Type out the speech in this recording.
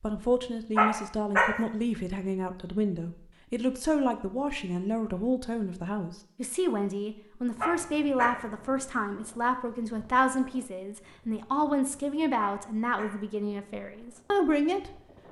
But unfortunately, Mrs. Darling could not leave it hanging out the window. It looked so like the washing and lowered the whole tone of the house. You see, Wendy, when the first baby laughed for the first time, its laugh broke into 1,000 pieces, and they all went skipping about, and that was the beginning of fairies. I'll bring it.